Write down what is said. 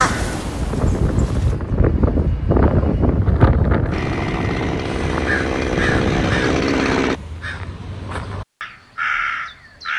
(no speech)